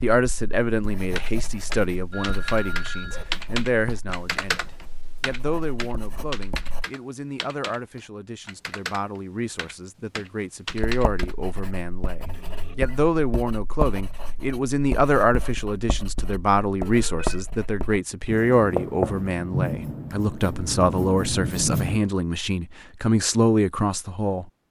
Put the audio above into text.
The artist had evidently made a hasty study of one of the fighting machines, and there his knowledge ended. Yet though they wore no clothing, it was in the other artificial additions to their bodily resources that their great superiority over man lay. I looked up and saw the lower surface of a handling machine coming slowly across the hull.